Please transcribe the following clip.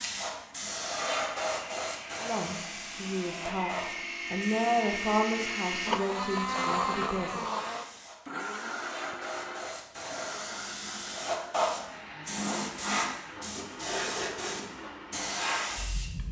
Long period passed, and there a farmer's house went into the building.